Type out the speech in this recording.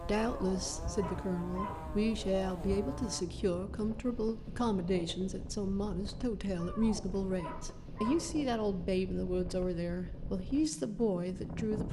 "Doubtless," said the Colonel, "we shall be able to secure comfortable accommodations at some modest hotel at reasonable rates. You see that old babe in the woods over there? Well, he's the boy that drew the